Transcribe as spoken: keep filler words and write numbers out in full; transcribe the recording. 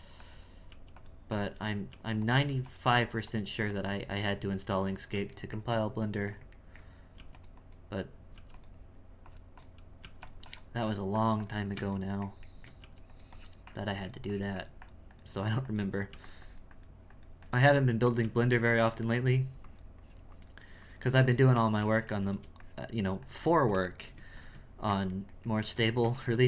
But I'm I'm ninety-five percent sure that I, I had to install Inkscape to compile Blender. But that was a long time ago now that I had to do that. So I don't remember. I haven't been building Blender very often lately because I've been doing all my work on the, uh, you know, for work on more stable release.